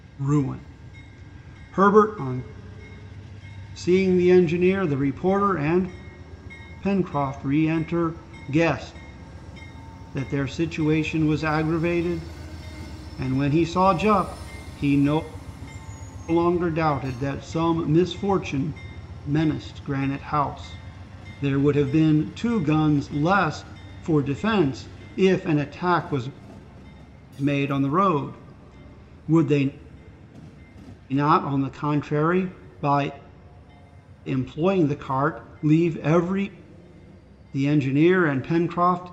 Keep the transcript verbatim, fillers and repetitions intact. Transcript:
ruin. Herbert, on seeing the engineer, the reporter, and Pencroft re-enter, guessed that their situation was aggravated, and when he saw Jup, he no longer doubted that some misfortune menaced Granite House. There would have been two guns less for defense if an attack was made on the road. Would they not, on the contrary, by employing the cart, leave every the engineer and Pencroft